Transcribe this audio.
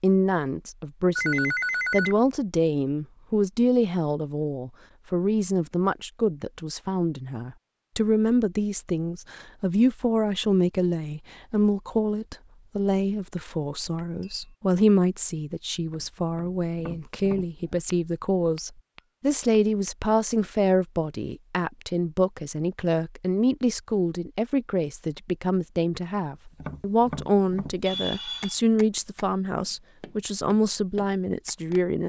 In Nantes of Brittany there dwelt a dame who was dearly held of all, for reason of the much good that was found in her. To remember these things, of you four I shall make a lay, and will call it the Lay of the Four Sorrows. Well he might see that she was far away, and clearly he perceived the cause. This lady was passing fair of body, apt in book as any clerk, and neatly schooled in every grace that it becometh dame to have. They walked on together, and soon reached the farmhouse, which was almost sublime in its dreariness.